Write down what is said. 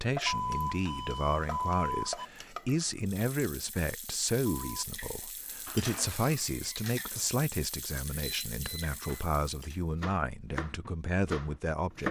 interpretation, indeed, of our inquiries is in every respect so reasonable that it suffices to make the slightest examination into the natural powers of the human mind, and to compare them with their objects